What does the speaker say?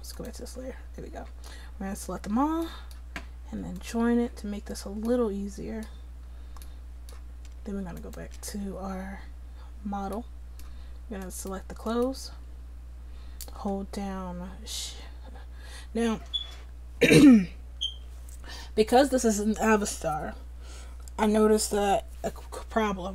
Let's go back to this layer. There we go. We're going to select them all and then join it to make this a little easier. Then we're going to go back to our model. We're going to select the clothes, hold down. Now, because this is an avatar, I noticed that a problem.